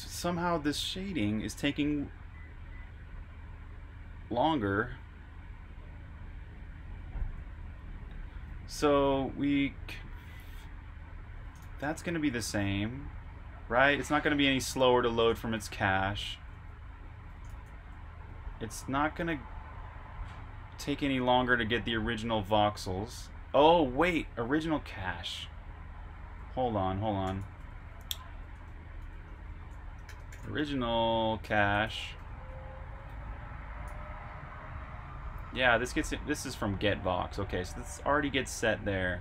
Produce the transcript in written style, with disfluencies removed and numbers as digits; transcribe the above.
somehow this shading is taking longer. So that's going to be the same, right? It's not going to be any slower to load from its cache. It's not going to take any longer to get the original voxels. Oh, wait, original cache. Hold on. Original cache. Yeah, this is from getVox. Okay, so this already gets set there.